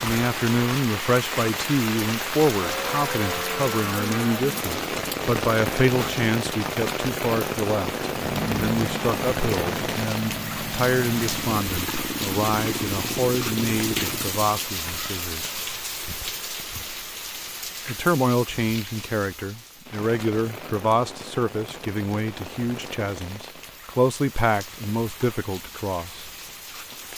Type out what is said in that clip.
In the afternoon, refreshed by tea, we went forward, confident of covering our remaining distance. But by a fatal chance, we kept too far to the left, and then we struck uphill, and, tired and despondent, arrived in a horrid maze of crevasses and fissures. The turmoil changed in character, irregular, crevassed surface giving way to huge chasms, closely packed and most difficult to cross.